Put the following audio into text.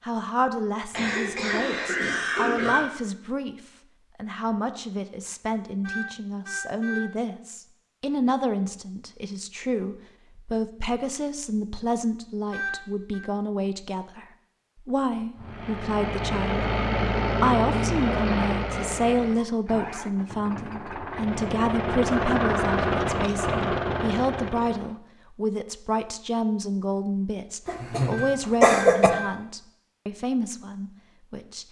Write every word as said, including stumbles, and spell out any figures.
How hard a lesson it is to wait. Our life is brief, and how much of it is spent in teaching us only this. In another instant, it is true, both Pegasus and the pleasant light would be gone away together. Why, replied the child, I often come here to sail little boats in the fountain, and to gather pretty pebbles out of its basin. He held the bridle, with its bright gems and golden bits, always ready in his hand, a very famous one, which,